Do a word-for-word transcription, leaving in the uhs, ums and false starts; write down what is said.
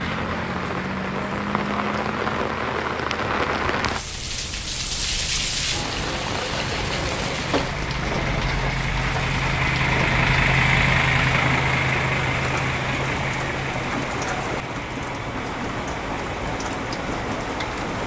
(no speech)